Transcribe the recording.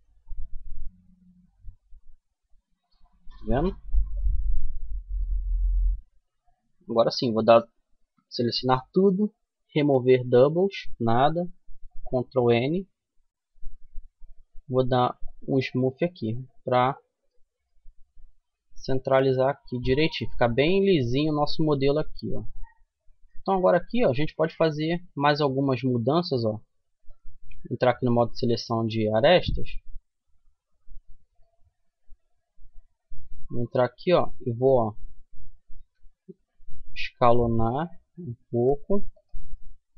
Tá vendo? Agora sim, vou selecionar tudo, remover doubles, nada, Ctrl N. Vou dar um smooth aqui para centralizar aqui direitinho, ficar bem lisinho o nosso modelo aqui, ó. Então agora aqui, ó, a gente pode fazer mais algumas mudanças, ó. Entrar aqui no modo de seleção de arestas. Vou entrar aqui, ó, e vou, ó, escalonar um pouco.